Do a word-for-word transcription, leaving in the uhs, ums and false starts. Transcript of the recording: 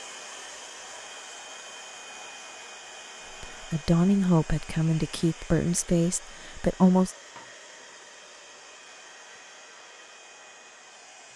A dawning hope had come into Keith Burton's face, but almost